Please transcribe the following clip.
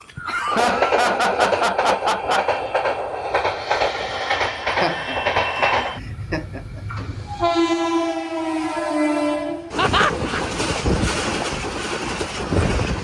(no speech)